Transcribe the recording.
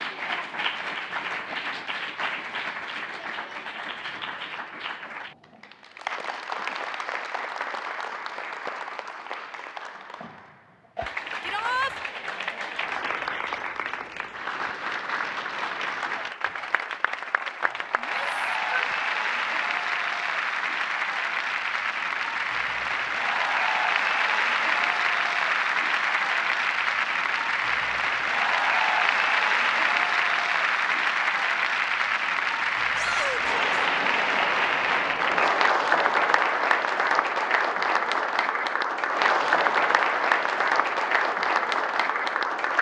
(no speech)